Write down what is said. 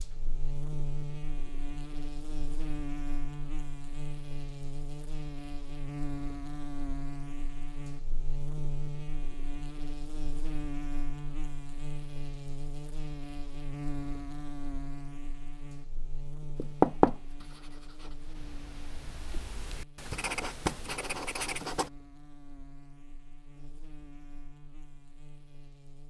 (no speech)